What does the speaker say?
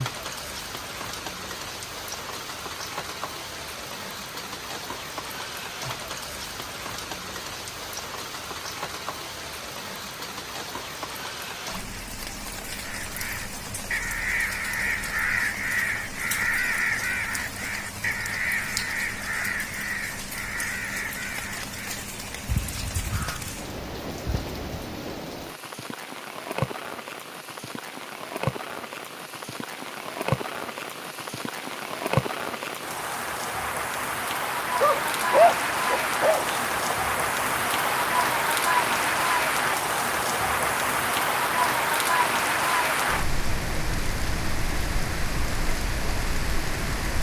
(no speech)